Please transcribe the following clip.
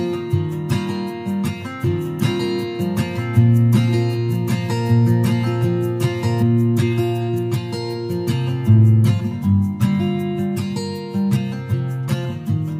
(no speech)